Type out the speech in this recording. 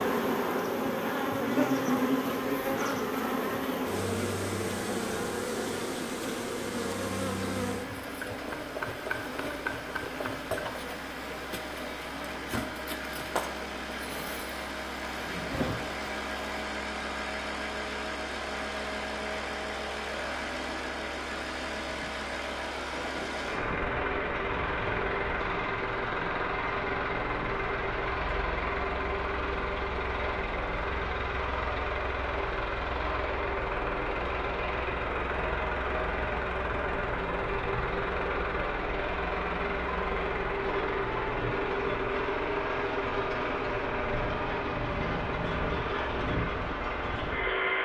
(no speech)